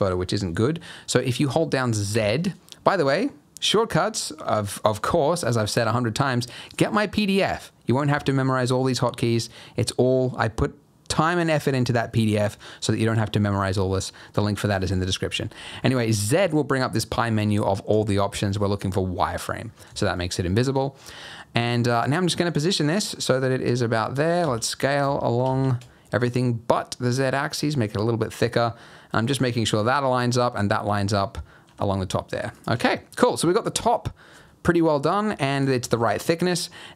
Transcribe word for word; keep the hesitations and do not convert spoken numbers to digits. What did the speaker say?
photo, which isn't good. So if you hold down Z, by the way, shortcuts, of, of course, as I've said a hundred times, get my P D F. You won't have to memorize all these hotkeys. It's all, I put time and effort into that P D F so that you don't have to memorize all this. The link for that is in the description. Anyway, Z will bring up this pie menu of all the options. We're looking for wireframe, so that makes it invisible. And uh, now I'm just going to position this so that it is about there. Let's scale along everything but the Z axis, make it a little bit thicker. I'm just making sure that lines up and that lines up along the top there. Okay, cool. So we've got the top pretty well done, and it's the right thickness.